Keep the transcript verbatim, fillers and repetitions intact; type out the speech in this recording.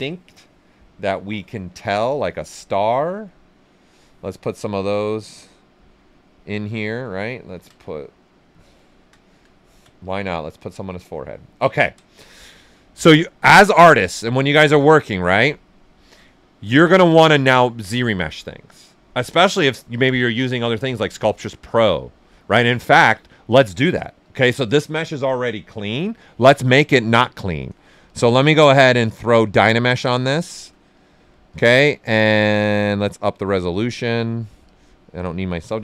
distinct that we can tell, like a star. Let's put some of those in here, right? Let's put, why not? Let's put some on his forehead. Okay. So you, as artists, and when you guys are working, right, you're going to want to now Z-remesh things, especially if you, maybe you're using other things like Sculptris Pro, right? In fact, let's do that. Okay, so this mesh is already clean. Let's make it not clean. So let me go ahead and throw Dynamesh on this. Okay, and let's up the resolution. I don't need my sub